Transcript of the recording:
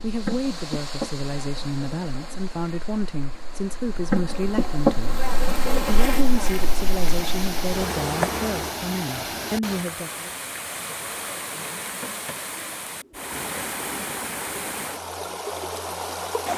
We have weighed the work of civilization in the balance and found it wanting, since hope is mostly lacking to it. However, we see that civilization has bedded down first for men, then we have got